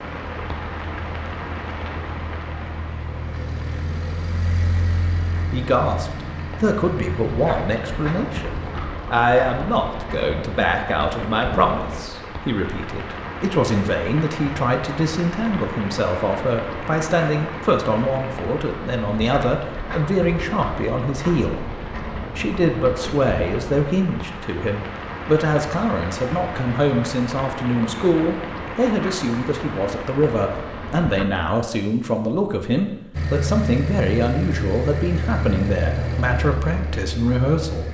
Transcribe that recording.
He gasped. There could be but one explanation. "I am not going to back out of my promise," he repeated. It was in vain that he tried to disentangle himself of her by standing first on one foot and then on the other, and veering sharply on his heel. She did but sway as though hinged to him, but as Clarence had not come home since afternoon school, they had assumed that he was at the river, and they now assumed from the look of him that something very unusual had been happening there, matter of practice and rehearsal.